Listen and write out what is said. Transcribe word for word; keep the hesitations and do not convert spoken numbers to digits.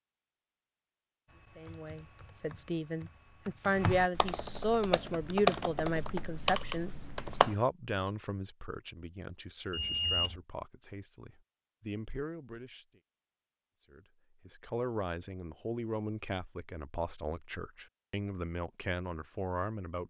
Same way, said Stephen, and find reality so much more beautiful than my preconceptions. He hopped down from his perch and began to search his trouser pockets hastily. The Imperial British State answered, his color rising in the Holy Roman Catholic and Apostolic Church. Ring of the milk can on her forearm and about